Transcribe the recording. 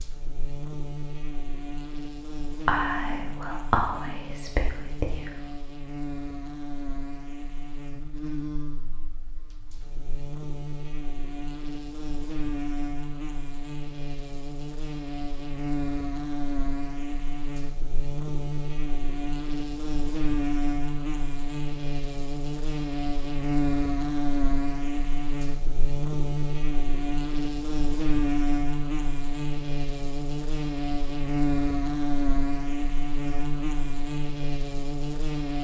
I will always be with you.